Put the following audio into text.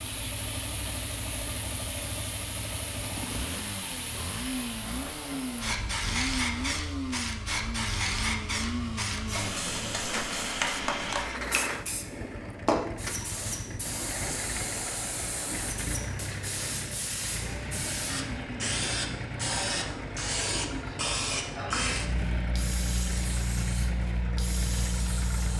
(no speech)